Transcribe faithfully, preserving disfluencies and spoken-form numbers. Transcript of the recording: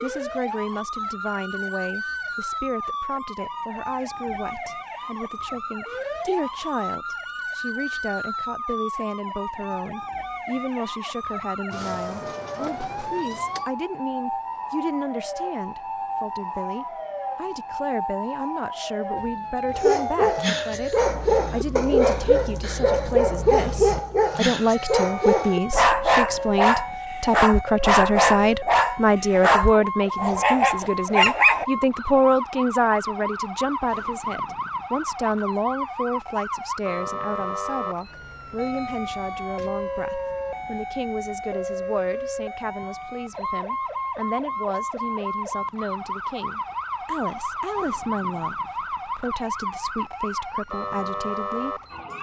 Missus Gregory must have divined in a way the spirit that prompted it, for her eyes grew wet, and with a choking, "Dear child," she reached out and caught Billy's hand in both her own, even while she shook her head in denial. "Oh, please, I didn't mean you didn't understand," faltered Billy. "I declare, Billy, I'm not sure but we'd better turn back," he fretted. "I didn't mean to take you to such a place as this. I don't like to, with these," she explained, tapping the crutches at her side. "My dear, at the word of making his goose as good as new, you'd think the poor old king's eyes were ready to jump out of his head." Once down the long four flights of stairs and out on the sidewalk, William Henshaw drew a long breath. When the king was as good as his word, Saint Kavin was pleased with him, and then it was that he made himself known to the king. "Alice, Alice, my love," protested the sweet-faced cripple agitatedly.